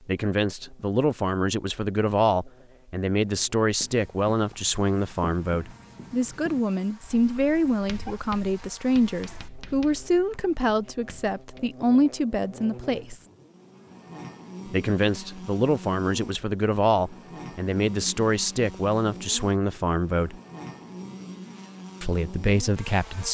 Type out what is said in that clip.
They convinced the little farmers it was for the good of all, and they made the story stick well enough to swing the farm vote. This good woman seemed very willing to accommodate the strangers, who were soon compelled to accept the only 2 beds in the place. They convinced the little farmers it was for the good of all, and they made the story stick well enough to swing the farm vote. Fully at the base of the captain's